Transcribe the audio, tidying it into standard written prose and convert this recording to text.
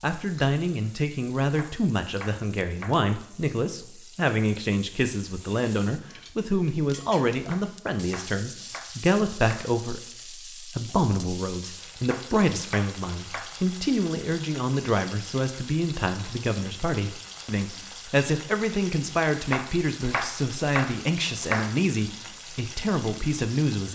After dining and taking rather too much of the Hungarian wine, Nicholas, having exchanged kisses with the landowner, with whom he was already on the friendliest terms, galloped back over abominable roads in the brightest frame of mind, continually urging on the driver so as to be in time for the Governor's party. As if everything conspired to make Petersburg society anxious and uneasy, a terrible piece of news was